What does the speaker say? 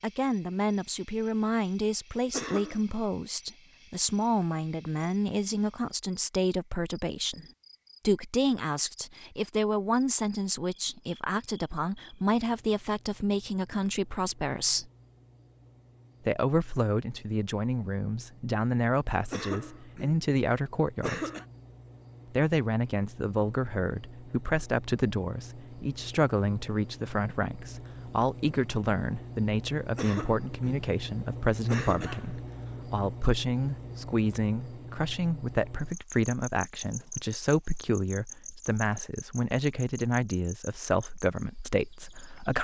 Again, the man of superior mind is placidly composed. The small-minded man is in a constant state of perturbation. Duke Ting asked if there were one sentence which, if acted upon, might have the effect of making a country prosperous. They overflowed into the adjoining rooms, down the narrow passages, and into the outer courtyards. There they ran against the vulgar herd, who pressed up to the doors, each struggling to reach the front ranks, all eager to learn the nature of the important communication of President Barbicane, all pushing, squeezing, crushing with that perfect freedom of action which is so peculiar to the masses when educated in ideas of self-government states.